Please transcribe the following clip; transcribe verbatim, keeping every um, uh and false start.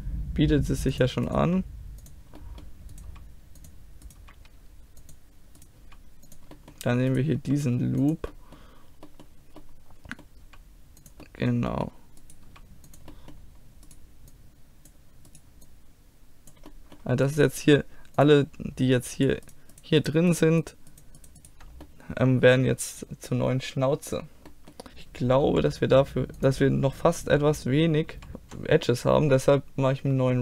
bietet es sich ja schon an. Dann nehmen wir hier diesen Loop. Genau. Also das ist jetzt hier, alle, die jetzt hier, hier drin sind, ähm, werden jetzt zur neuen Schnauze. Ich glaube, dass wir dafür, dass wir noch fast etwas wenig Edges haben, deshalb mache ich einen neuen